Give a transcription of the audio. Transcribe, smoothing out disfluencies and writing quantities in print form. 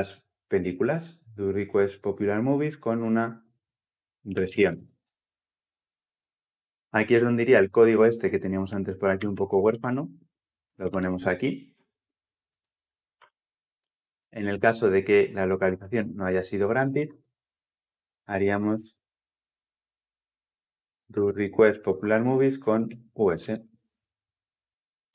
películas, do request popular movies con una región. Aquí es donde iría el código este que teníamos antes por aquí un poco huérfano. Lo ponemos aquí. En el caso de que la localización no haya sido granted, haríamos do request popular movies con US.